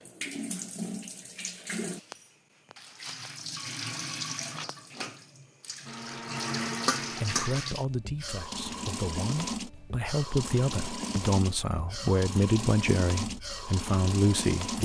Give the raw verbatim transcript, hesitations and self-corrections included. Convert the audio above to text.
And correct all the defects of the one by help of the other. A domicile where, admitted by Jerry, and found Lucy